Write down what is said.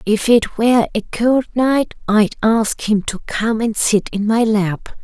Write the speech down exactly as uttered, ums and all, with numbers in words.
If it were a cold night, I'd ask him to come and sit in my lap.